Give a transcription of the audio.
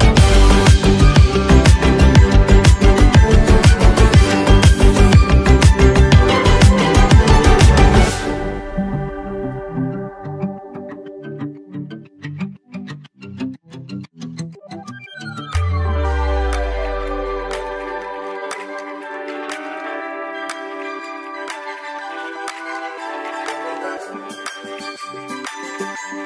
(no speech)